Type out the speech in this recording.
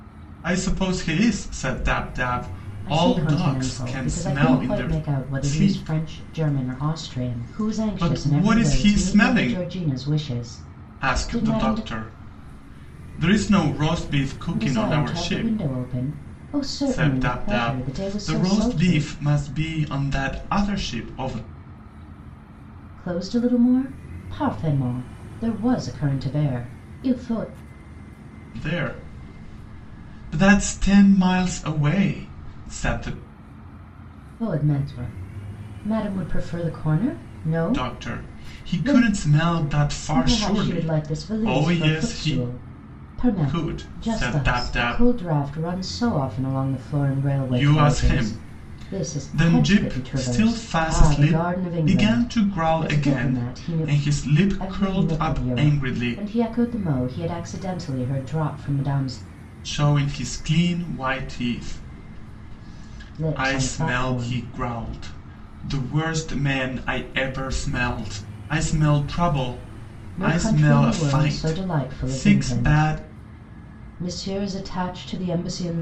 I suppose he is, said Dab-Dab. All dogs can smell in their make out whether he's French, German, or Austrian. Who's anxious but what is he smelling? Georgina's wishes. Asked the doctor. There is no roast beef cooking on our ship, oh, said Dab-Dab. The roast beef must be on that other ship over. Closed a little more? Parfaitement. There was a current of air. Il faut. There. But that's 10 miles away, said the... Faut admettre. Madam would prefer the corner? No? Doctor, he couldn't smell that far, surely. She would like this valise oh, yes, he could, said Dab-Dab. The cold draft runs so often along the floor in railway You ask him. This is then Jip, still fast asleep, began to growl again, and his lip curled up angrily, and he echoed the mot he had accidentally heard drop from Madame's, showing his clean white teeth. I smelled, he growled. The worst man I ever smelled. I smell trouble. I smell a fight. So 6 bad... Monsieur is attached to the embassy in